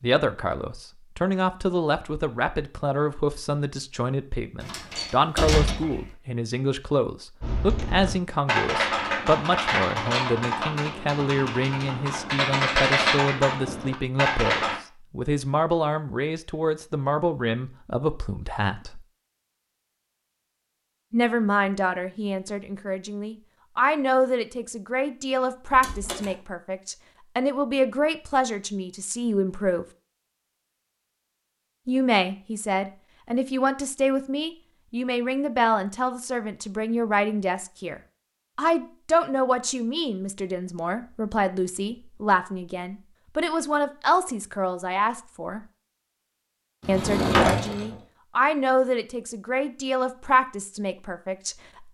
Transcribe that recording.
The other Carlos, turning off to the left with a rapid clatter of hoofs on the disjointed pavement. Don Carlos Gould, in his English clothes, looked as incongruous, but much more at home than the kingly cavalier reining in his steed on the pedestal above the sleeping lapels, with his marble arm raised towards the marble rim of a plumed hat. "Never mind, daughter," he answered encouragingly. "I know that it takes a great deal of practice to make perfect, and it will be a great pleasure to me to see you improve." "You may," he said, "and if you want to stay with me, you may ring the bell and tell the servant to bring your writing desk here." "I don't know what you mean, Mr. Dinsmore," replied Lucy, laughing again, "but it was one of Elsie's curls I asked for," answered encouragingly. "I know that it takes a great deal of practice to make perfect,